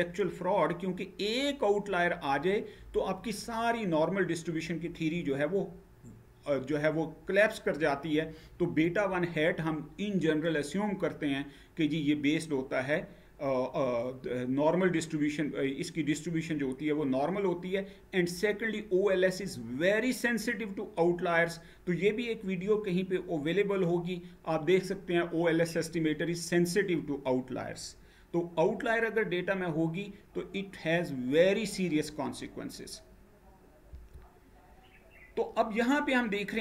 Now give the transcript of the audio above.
Actual fraud, क्योंकि एक outlier आ जाए तो आपकी सारी नॉर्मल डिस्ट्रीब्यूशन की थ्योरी जो है वो कोलैप्स कर जाती है। तो बीटा 1 हैट हम इन जनरल अस्यूम करते हैं कि जी ये बेस्ड होता है नॉर्मल डिस्ट्रीब्यूशन, इसकी डिस्ट्रीब्यूशन जो होती है वो नॉर्मल होती है। And secondly OLS is very sensitive to outliers. तो ये भी एक वीडियो कहीं पे अवेलेबल होगी, आप देख सकते हैं। OLS estimator is sensitive to outliers. तो आउटलायर अगर डेटा में होगी तो it has very serious consequences. तो अब यहाँ पे हम देख रहे हैं